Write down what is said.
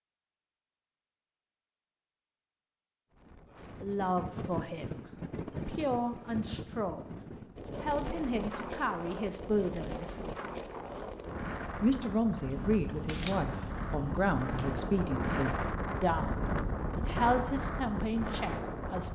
Love for him, pure and strong, helping him to carry his burdens. Mr. Romsey agreed with his wife on grounds of expediency. Dan, but held his temper in check as